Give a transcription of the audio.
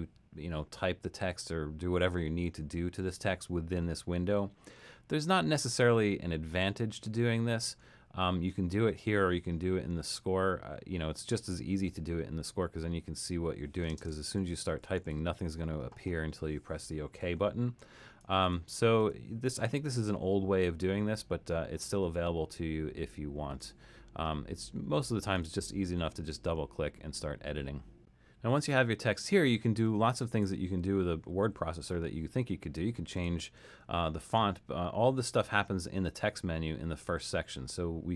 type the text or do whatever you need to do to this text within this window. There's not necessarily an advantage to doing this. You can do it here or you can do it in the score. It's just as easy to do it in the score because then you can see what you're doing, because as soon as you start typing, nothing's going to appear until you press the OK button. So I think this is an old way of doing this, but it's still available to you if you want. It's most of the time it's just easy enough to just double click and start editing. Now once you have your text here, you can do lots of things that you can do with a word processor that you think you could do. You can change the font. All this stuff happens in the text menu in the first section. So we